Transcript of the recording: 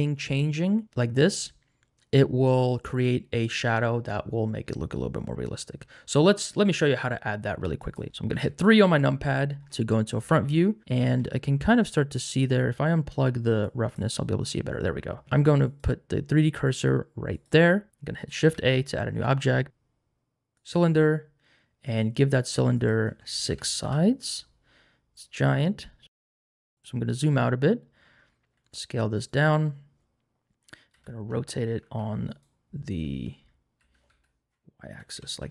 changing like this, it will create a shadow that will make it look a little bit more realistic. So let me show you how to add that really quickly. So I'm gonna hit 3 on my numpad to go into a front view, and I can kind of start to see there. If I unplug the roughness, I'll be able to see it better. There we go. I'm going to put the 3D cursor right there. I'm gonna hit Shift A to add a new object, cylinder, and give that cylinder 6 sides. It's giant. So I'm gonna zoom out a bit, scale this down. I'm going to rotate it on the y-axis like